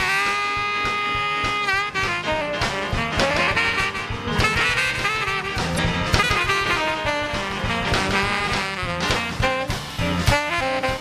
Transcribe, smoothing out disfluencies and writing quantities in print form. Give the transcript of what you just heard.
(no speech)